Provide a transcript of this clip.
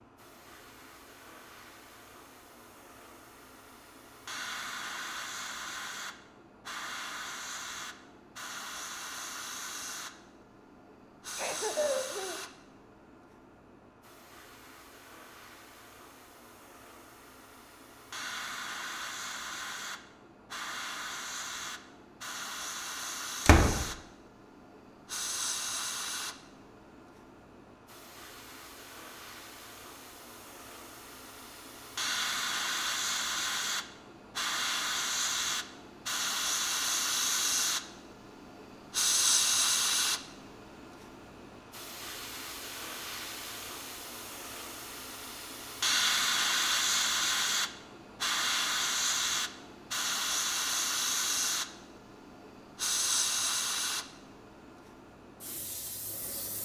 (no speech)